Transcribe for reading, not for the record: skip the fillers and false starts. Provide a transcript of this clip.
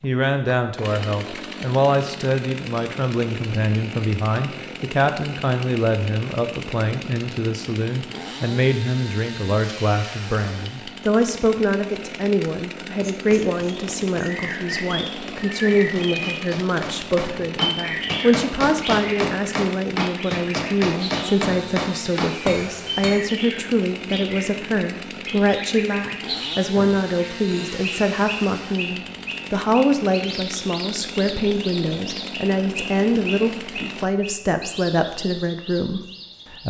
He ran down to our help, and while I steadied my trembling companion from behind, the captain kindly led him up a plank into the saloon, and made him drink a large glass of brandy. Though I spoke not of it to anyone, I had a great longing to see my Uncle Hugh's wife, concerning whom I had heard much, both good and bad. When she paused by me and asked me lightly of what I was brooding, since I had such a sober face, I answered her truly that it was of her, whereat she laughed, as one not ill pleased, and said half mockingly, "The hall was lighted by small, square-paned windows, and at its end a little flight of steps led up to the Red Room."